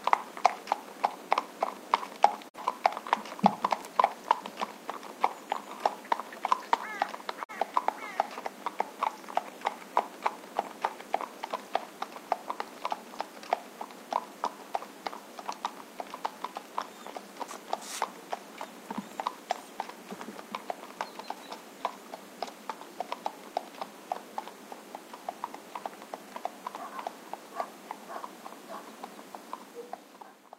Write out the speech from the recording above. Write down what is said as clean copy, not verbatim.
(no speech)